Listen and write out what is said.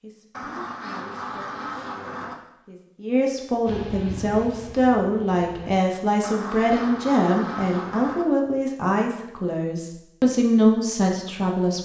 His pupils got bigger, his ears folded themselves down like a slice of bread and jam, and Uncle Wiggily's eyes closed. There was no such trouble as